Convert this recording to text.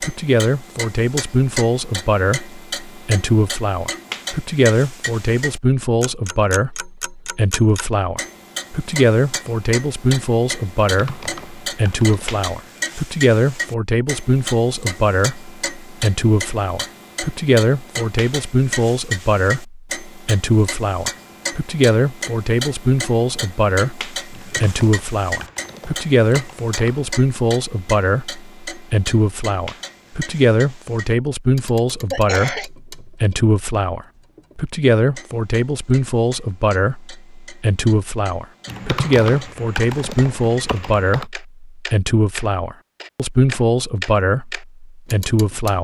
Cook together 4 tablespoonfuls of butter and 2 of flour. Cook together 4 tablespoonfuls of butter and 2 of flour. Cook together 4 tablespoonfuls of butter and 2 of flour. Cook together 4 tablespoonfuls of butter and 2 of flour. Cook together 4 tablespoonfuls of butter and 2 of flour. Cook together 4 tablespoonfuls of butter and 2 of flour. Cook together 4 tablespoonfuls of butter and 2 of flour. Cook together 4 tablespoonfuls of butter and 2 of flour. Cook together 4 tablespoonfuls of butter and 2 of flour. Cook together 4 tablespoonfuls of butter and 2 of flour. Tablespoonfuls of butter and 2 of flour.